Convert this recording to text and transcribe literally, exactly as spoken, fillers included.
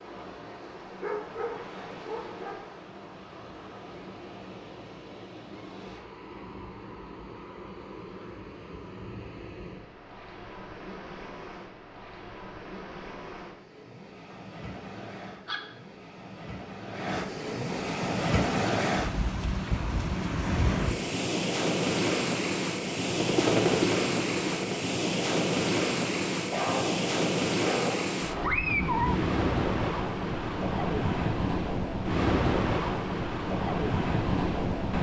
(no speech)